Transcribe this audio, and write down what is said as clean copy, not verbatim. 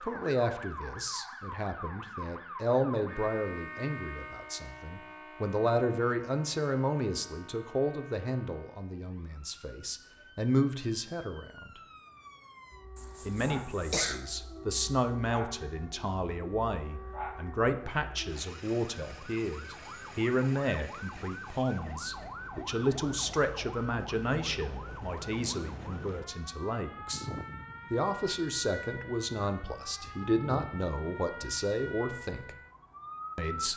Shortly after this, it happened that Elle made Brierly angry about something, when the latter very unceremoniously took hold of the handle on the young man's face and moved his head around. In many places, the snow melted entirely away, and great patches of water appeared, here and there complete ponds, which a little stretch of imagination might easily convert into lakes. The officer's second was nonplussed. He did not know what to say or think.